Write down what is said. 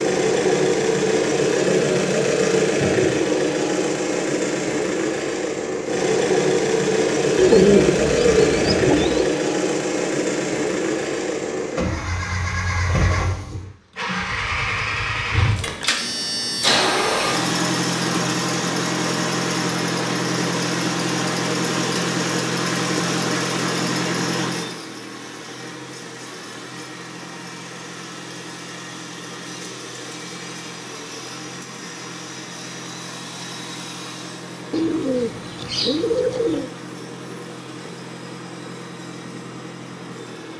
(no speech)